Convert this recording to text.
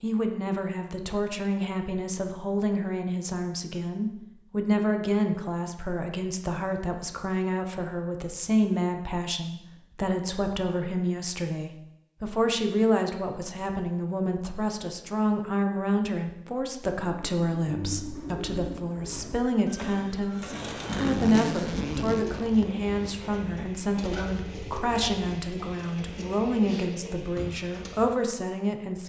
He would never have the torturing happiness of holding her in his arms again, would never again clasp her against the heart that was crying out for her with the same mad passion that had swept over him yesterday. Before she realized what was happening, the woman thrust a strong arm around her and forced the cup to her lips, up to the floor, spilling its contents, and with an effort tore the clinging hands from her and sent the woman crashing onto the ground, rolling against the brazier, oversetting it and